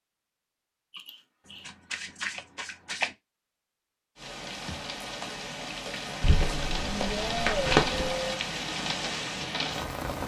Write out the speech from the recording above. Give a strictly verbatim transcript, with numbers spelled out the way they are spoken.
(no speech)